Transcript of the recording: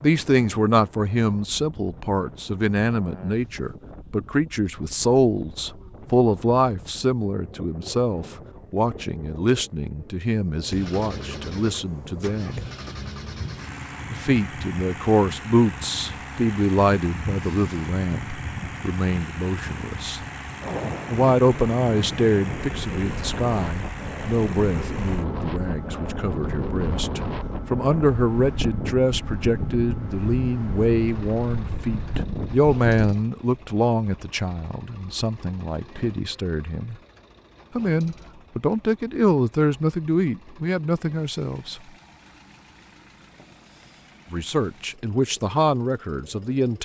These things were not for him simple parts of inanimate nature, but creatures with souls, full of life similar to himself, watching and listening to him as he watched and listened to them. The feet in their coarse boots, feebly lighted by the little lamp, remained motionless. The wide-open eyes stared fixedly at the sky. No breath moved the rags which covered her breast. From under her wretched dress projected the lean, way-worn feet. The old man looked long at the child, and something like pity stirred him. "Come in, but don't take it ill that there is nothing to eat. We have nothing ourselves." Research in which the Han records of the